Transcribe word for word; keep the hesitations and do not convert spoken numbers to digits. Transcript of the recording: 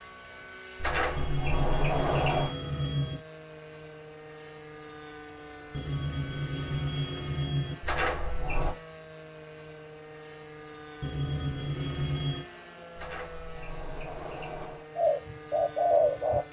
(no speech)